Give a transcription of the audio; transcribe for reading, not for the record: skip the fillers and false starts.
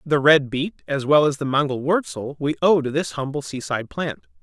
The red beet, as well as the Mongol wurzel, we owe to this humble seaside plant.